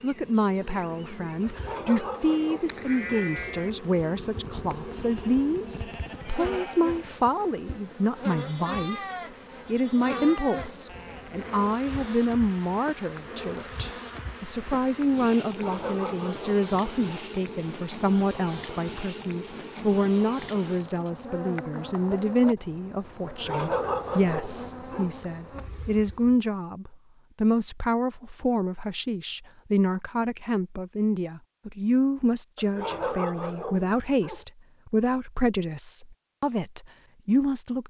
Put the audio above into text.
Look at my apparel, friend. Do thieves and gamesters wear such cloths as these? Play is my folly, not my vice. It is my impulse, and I have been a martyr to it. The surprising run of luck in a gamester is often mistaken for somewhat else by persons who are not overzealous believers in the divinity of fortune. "Yes," he said, "it is gunjab, the most powerful form of hashish, the narcotic hemp of India. But you must judge fairly, without haste, without prejudice. Of it you must look